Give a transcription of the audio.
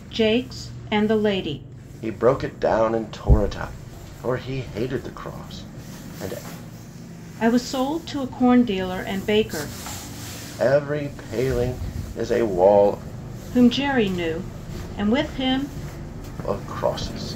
Jakes and the Lady. He broke it down and tore it up, for he hated the cross. And I was sold to a corn dealer and baker. Every paling is a wall, whom Jerry knew, and with him of crosses.